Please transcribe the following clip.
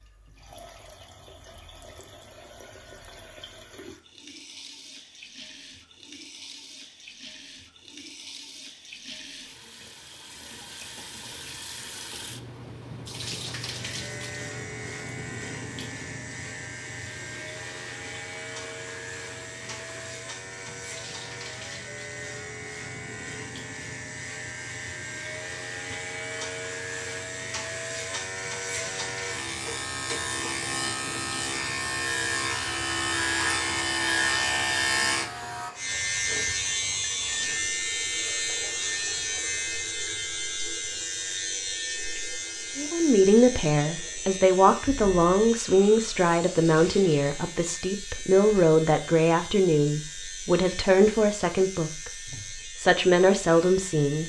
Meeting the pair, as they walked with the long, swinging stride of the mountaineer up the steep mill road that gray afternoon, would have turned for a second look. Such men are seldom seen,